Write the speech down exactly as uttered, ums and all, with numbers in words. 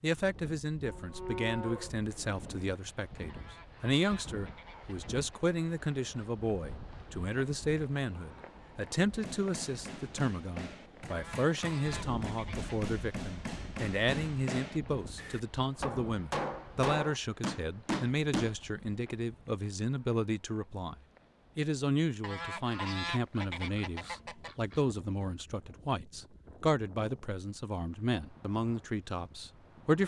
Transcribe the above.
The effect of his indifference began to extend itself to the other spectators, and a youngster who was just quitting the condition of a boy to enter the state of manhood attempted to assist the termagant by flourishing his tomahawk before their victim and adding his empty boasts to the taunts of the women. The latter shook his head and made a gesture indicative of his inability to reply. It is unusual to find an encampment of the natives, like those of the more instructed whites, guarded by the presence of armed men among the treetops, or